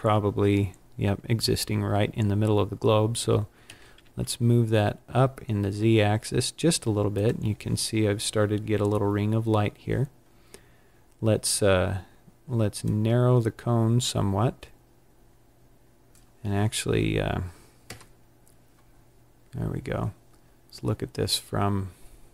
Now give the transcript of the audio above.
probably, yep, existing right in the middle of the globe. So let's move that up in the z-axis just a little bit. You can see I've started to get a little ring of light here. Let's narrow the cone somewhat, and actually there we go. Let's look at this from